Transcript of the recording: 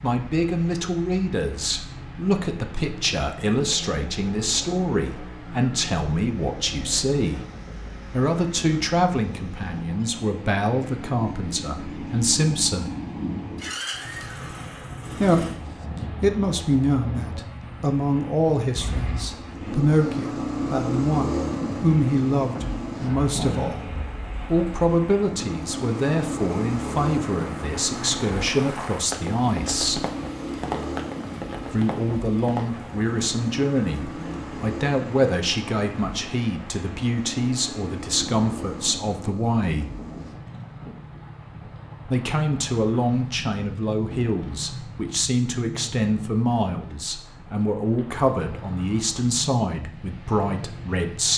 My big and little readers, look at the picture illustrating this story and tell me what you see. Her other two travelling companions were Bell the carpenter and Simpson. Now, it must be known that, among all his friends, Pinocchio had one whom he loved most of all. All probabilities were therefore in favour of this excursion across the ice. Through all the long, wearisome journey, I doubt whether she gave much heed to the beauties or the discomforts of the way. They came to a long chain of low hills which seemed to extend for miles and were all covered on the eastern side with bright red snow.